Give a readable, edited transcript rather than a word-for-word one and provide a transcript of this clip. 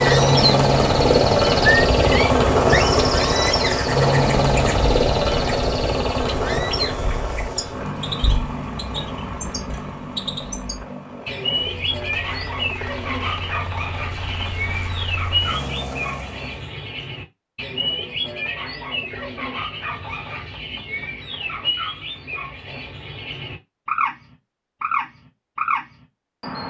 (no speech)